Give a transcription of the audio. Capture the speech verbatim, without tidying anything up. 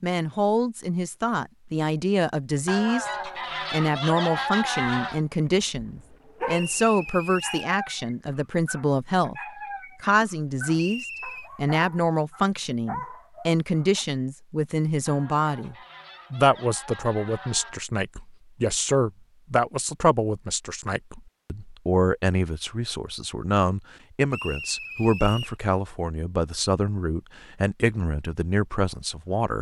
Man holds in his thought the idea of disease and abnormal functioning and conditions, and so perverts the action of the principle of health, causing disease and abnormal functioning and conditions within his own body. That was the trouble with Mister Snake. Yes, sir. That was the trouble with Mister Snake. Or any of its resources were known, immigrants who were bound for California by the southern route and ignorant of the near presence of water